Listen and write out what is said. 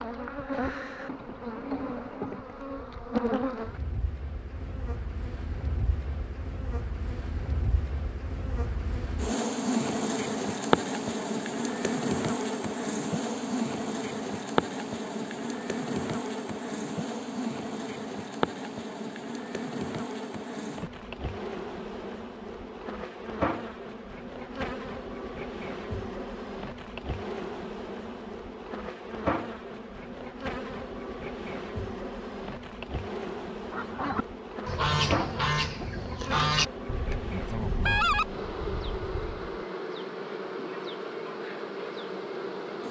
Tamam.